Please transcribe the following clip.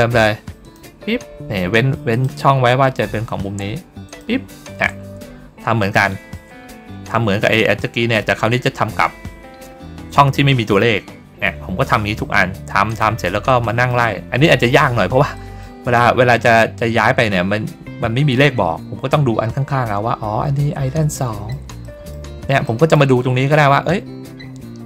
เติมเลยปิ๊บเนี่ยเว้นช่องไว้ว่าจะเป็นของมุมนี้ปิ๊บทำเหมือนกันทำเหมือนกับอันเมื่อกี้เนี่ยแต่คราวนี้จะทำกับช่องที่ไม่มีตัวเลขเนี่ยผมก็ทำนี้ทุกอันทำเสร็จแล้วก็มานั่งไล่อันนี้อาจจะยากหน่อยเพราะว่าเวลาจะย้ายไปเนี่ยมันไม่มีเลขบอกผมก็ต้องดูอันข้างๆเอาว่าอ๋ออันนี้ไอแลนด์2เนี่ยผมก็จะมาดูตรงนี้ก็ได้ว่าเอ้ย